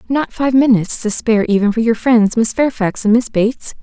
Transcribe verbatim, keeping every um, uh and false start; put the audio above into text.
Not five minutes to spare even for your friends, Miss Fairfax and Miss Bates?